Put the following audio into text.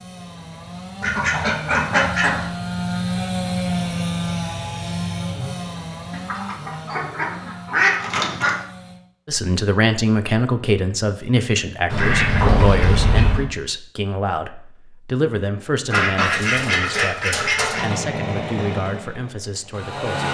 Listen to the ranting mechanical cadence of inefficient actors, lawyers, and preachers, king aloud. Deliver them first in the manner condemned in this chapter, and second with due regard for emphasis toward the close.